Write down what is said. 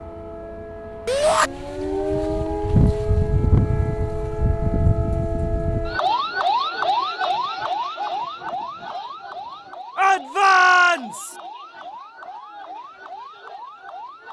Advance!